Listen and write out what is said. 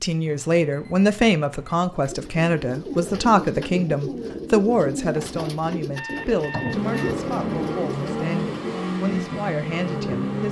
10 years later, when the fame of the conquest of Canada was the talk of the kingdom, the Wards had a stone monument built to mark the spot where Wolfe was standing when the squire handed him his